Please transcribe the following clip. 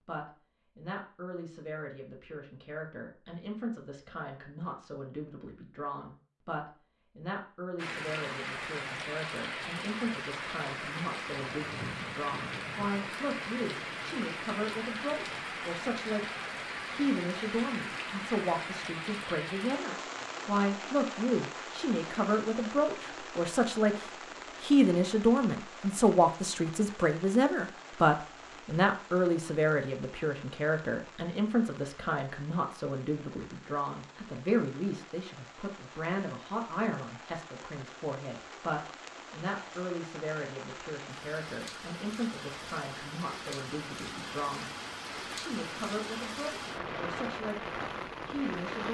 But in that early severity of the Puritan character, an inference of this kind could not so indubitably be drawn. Why, look, Liz, she was covered with a brick, or such like heathenish adornment, and so walk the streets of Great Vienna. Why, look, you, she may cover it with a brooch, or such like heathenish adornment, and so walk the streets as brave as ever. But in that early severity of the Puritan character, an inference of this kind could not so indubitably be drawn. At the very least, they should have put the brand of a hot iron on Hesper Prynne's forehead. But in that early severity of the Puritan character, an inference of this kind could not so indubitably be drawn. She was covered with a brooch, or such like heathenish adornment.